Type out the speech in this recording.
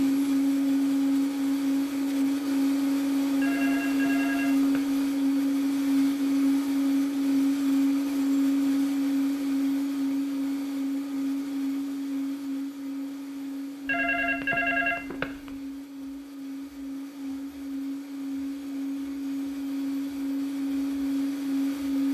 (no speech)